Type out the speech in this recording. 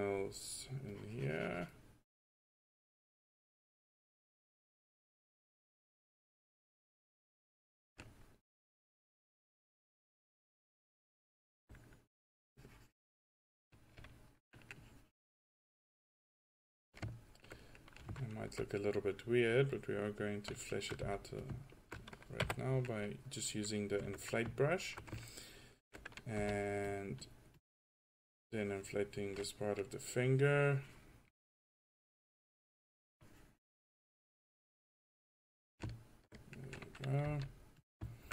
else in here. It might look a little bit weird, but we are going to flesh it out right now by just using the inflate brush and then inflating this part of the finger. There we go.